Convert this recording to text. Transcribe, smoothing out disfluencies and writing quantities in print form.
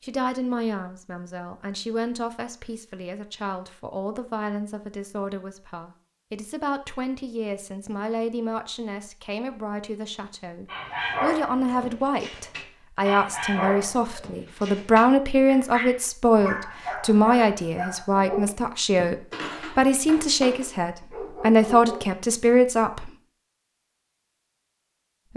She died in my arms, mademoiselle, and she went off as peacefully as a child, for all the violence of her disorder was past. It is about 20 years since my lady Marchioness came a bride to the chateau. Will your honour have it wiped? I asked him very softly, for the brown appearance of it spoiled, to my idea, his white mustachio, but he seemed to shake his head, and I thought it kept his spirits up.